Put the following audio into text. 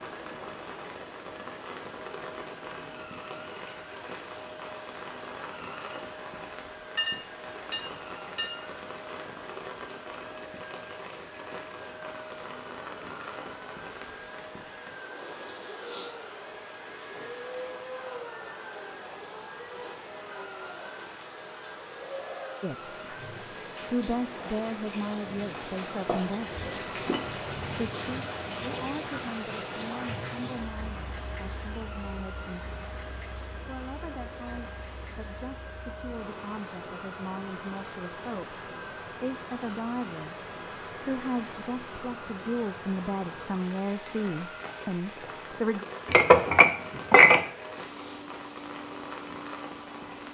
It. Who best dare his mild yoke face up and best? The truth, we all pretend that it's born of humble minds, as humble-minded thinkers. For a lover that has but just secured the object of his longing tumultuous hope is as a diver who has just plucked a jewel from the bed of some rare sea, and the